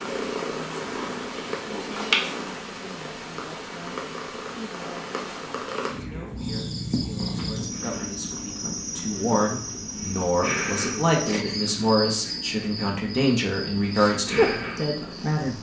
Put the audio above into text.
Governance would become too warm, nor was it likely that Miss Morris should encounter danger in regards to dead matter.